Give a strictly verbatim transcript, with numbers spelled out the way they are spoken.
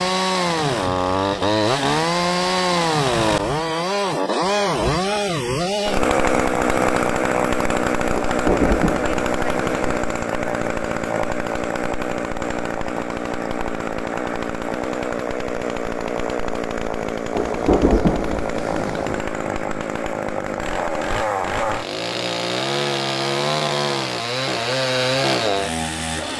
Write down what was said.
(no speech)